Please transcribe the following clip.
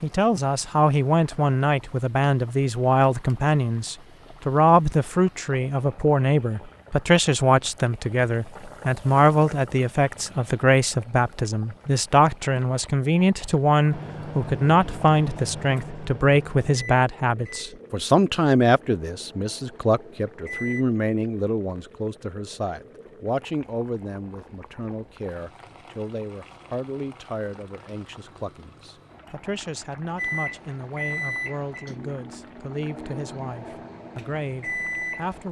He tells us how he went one night with a band of these wild companions to rob the fruit tree of a poor neighbor. Patricius watched them together and marveled at the effects of the grace of baptism. This doctrine was convenient to one who could not find the strength to break with his bad habits. For some time after this, Mrs. Cluck kept her 3 remaining little ones close to her side, watching over them with maternal care till they were heartily tired of her anxious cluckings. Patricius had not much in the way of worldly goods to leave to his wife. A grave, after